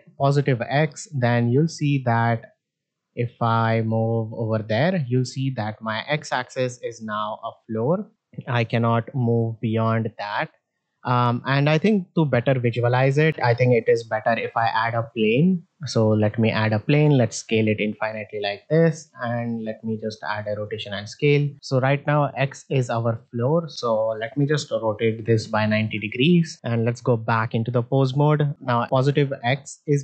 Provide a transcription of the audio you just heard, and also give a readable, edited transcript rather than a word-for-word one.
positive x, then you'll see that if I move over there, you'll see that my x-axis is now a floor. I cannot move beyond that. And I think to better visualize it, I think it is better if I add a plane. So let me add a plane. Let's scale it infinitely like this. And let me just add a rotation and scale. So right now X is our floor. So let me just rotate this by 90 degrees and let's go back into the pose mode. Now positive X is